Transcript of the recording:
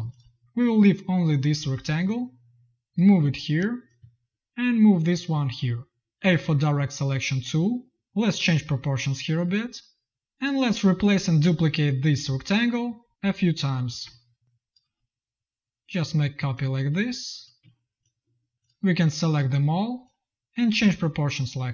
We will leave only this rectangle, move it here, and move this one here. A for direct selection tool, let's change proportions here a bit, and let's replace and duplicate this rectangle a few times. Just make copy like this. We can select them all and change proportions like